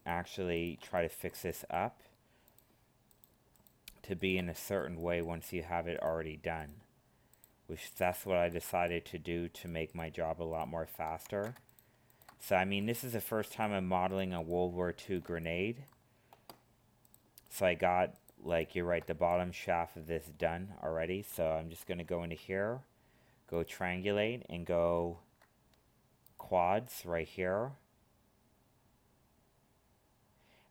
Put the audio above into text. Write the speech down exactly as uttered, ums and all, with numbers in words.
actually try to fix this up to be in a certain way once you have it already done. Which that's what I decided to do to make my job a lot more faster. So I mean, this is the first time I'm modeling a World War Two grenade. So I got, like, you're right, the bottom shaft of this done already. So I'm just going to go into here, go triangulate, and go quads right here.